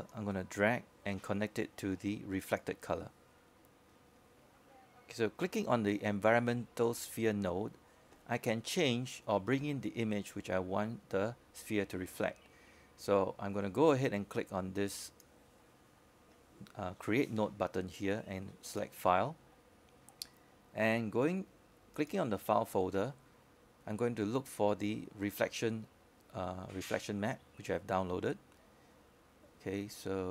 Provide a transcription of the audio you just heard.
I'm going to drag and connect it to the reflected color. Okay, so clicking on the environmental sphere node, I can change or bring in the image which I want the sphere to reflect. So I'm going to go ahead and click on this create node button here and select file, and clicking on the file folder, I'm going to look for the reflection map which I've downloaded. Okay, so